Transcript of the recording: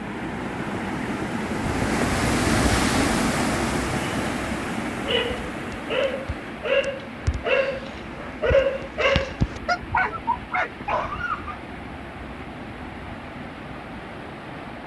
(no speech)